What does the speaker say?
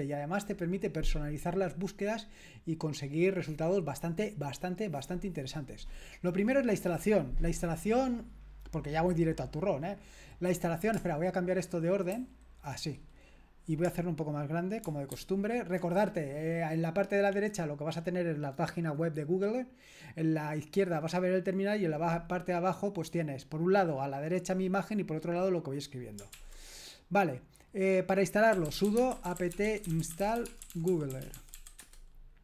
Y además te permite personalizar las búsquedas y conseguir resultados bastante interesantes. Lo primero es la instalación. La instalación, porque ya voy directo al turrón, ¿eh? La instalación, espera, voy a cambiar esto de orden, así. Y voy a hacerlo un poco más grande, como de costumbre. Recordarte, en la parte de la derecha lo que vas a tener es la página web de Google. En la izquierda vas a ver el terminal y en la parte de abajo pues tienes, por un lado, a la derecha mi imagen y por otro lado lo que voy escribiendo. Vale, para instalarlo, sudo apt install Googler.